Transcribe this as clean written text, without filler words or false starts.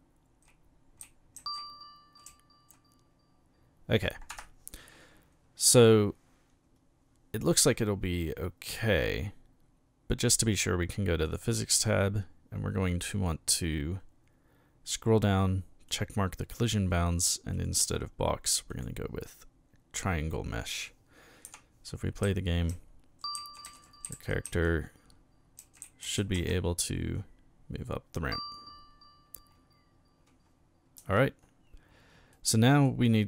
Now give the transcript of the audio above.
Okay. So it looks like it'll be okay, but just to be sure, we can go to the physics tab, and we're going to want to scroll down, check mark the collision bounds, and instead of box, we're going to go with triangle mesh. So if we play the game, the character should be able to move up the ramp. Alright, so now we need